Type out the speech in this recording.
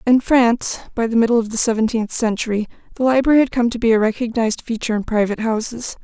In France, by the middle of the 17th century, the library had come to be a recognized feature in private houses.